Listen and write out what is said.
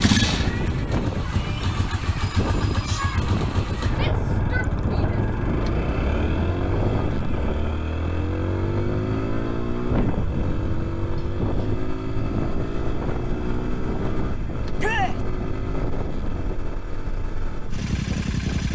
(no speech)